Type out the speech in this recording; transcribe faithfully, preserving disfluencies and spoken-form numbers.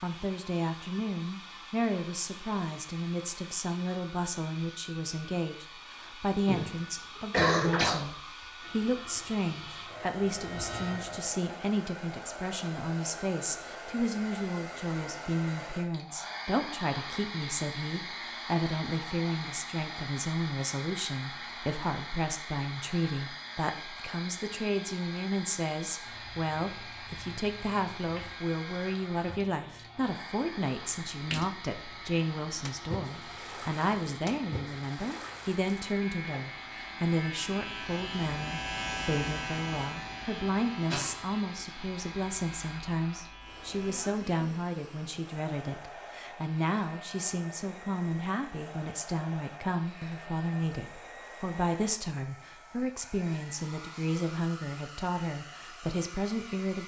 On Thursday afternoon Mary was surprised, in the midst of some little bustle in which she was engaged, by the entrance of Lord Antony. He looked strange; at least it was strange to see any different expression on his face to his usual joyous beaming appearance. "Don't try to keep me," said he, evidently fearing the strength of his own resolution, if hard pressed by entreaty. But comes the Trades Union and says, "Well, if you take the half loaf, we'll worry you out of your life." Not a fortnight since you knocked at Jane Wilson's door, and I was there, you remember. He then turned to her, and in a short, cold manner bade her farewell. Her blindness almost appears a blessing sometimes. She was so downhearted when she dreaded it, and now she seemed so calm and happy when its downright come. Her father needed, for by this time her experience in the degrees of hunger had taught her that his present irritability